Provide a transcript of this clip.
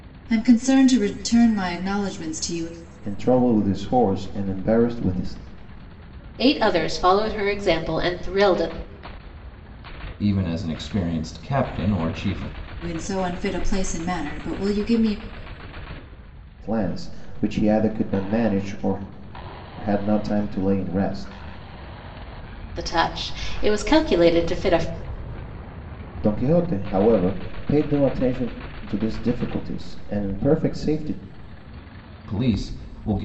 I am concerned to return my acknowledgments to you. In trouble with his horse and embarrassed with his... 8 others followed her example and thrilled at... even as an experienced captain or chief. In so unfit a place and manner, but will you give me... plans, which he either could not manage or had not time to lay in rest. The touch. It was calculated to fit a... Don Quixote, however, paid no attention to these difficulties, and in perfect safety. Police